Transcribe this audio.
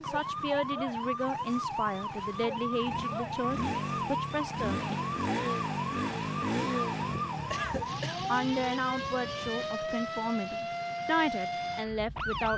Such fear did his rigor inspire to the deadly hatred of the church, which festered under an outward show of conformity, united and left without